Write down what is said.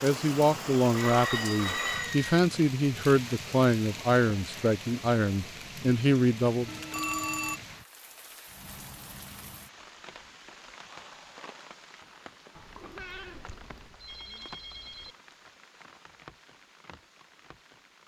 As he walked along rapidly, he fancied he heard the clang of iron striking iron, and he redoubled.